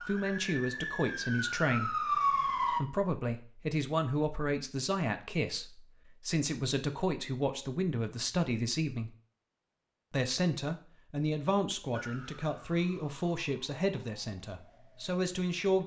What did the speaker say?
Fu Manchu as dacoits in his train, and probably it is one who operates the Zayat Kiss, since it was a dacoit who watched the window of the study this evening. Their centre and the advance squadron to cut 3 or 4 ships ahead of their centre, so as to ensure